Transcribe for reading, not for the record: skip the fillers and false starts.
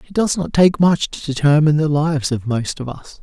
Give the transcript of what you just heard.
It does not take much to determine the lives of most of us.